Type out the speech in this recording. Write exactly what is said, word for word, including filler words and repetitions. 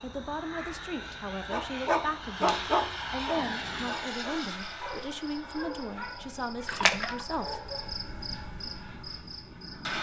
At the bottom of the street, however, she looked back again, and then, not at a window, but issuing from the door, she saw Miss Cheatham herself.